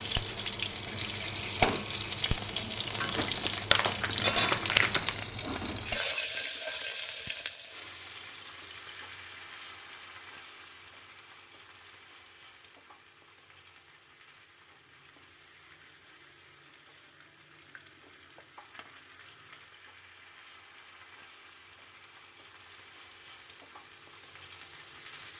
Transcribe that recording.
(no speech)